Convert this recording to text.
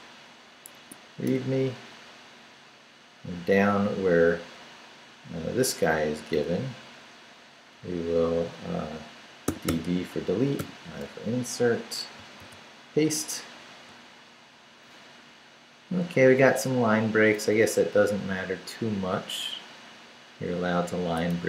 README, and down where this guy is given, we will DD for delete, I for insert, paste. Okay, we got some line breaks. I guess that doesn't matter too much. You're allowed to line break